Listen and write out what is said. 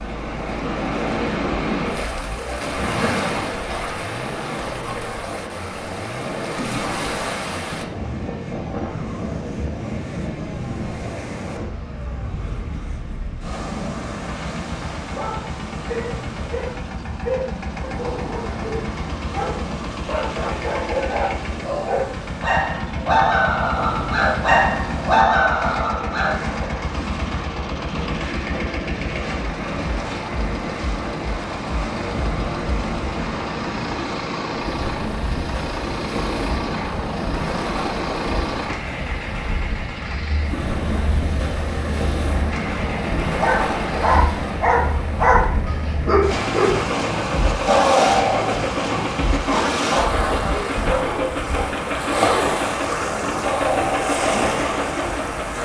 (no speech)